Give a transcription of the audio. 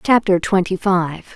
Chapter 25.